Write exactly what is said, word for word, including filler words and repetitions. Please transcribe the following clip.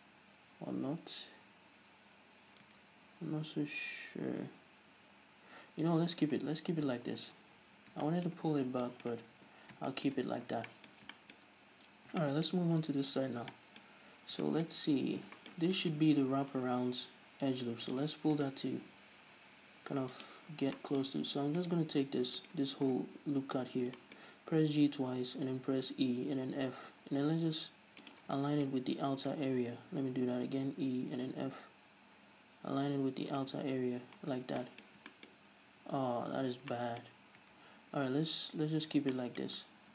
or not. I'm not so sure. You know, let's keep it. Let's keep it like this. I wanted to pull it back, but I'll keep it like that. All right, let's move on to this side now. So let's see. This should be the wraparound edge loop. So let's pull that to kind of get close to it. So I'm just going to take this this whole loop cut here, press G twice, and then press E, and then F, and then let's just align it with the outer area. Let me do that again. E and then F. Align it with the outer area like that. Oh, that is bad. All right, let's let's just keep it like this.